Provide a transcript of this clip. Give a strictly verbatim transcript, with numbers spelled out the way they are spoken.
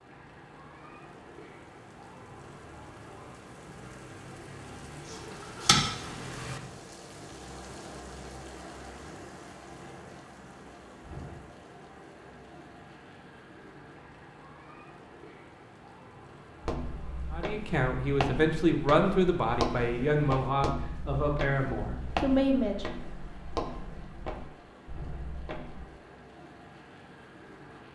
Account, he was eventually run through the body by a young Mohawk of a paramour. The May Magic.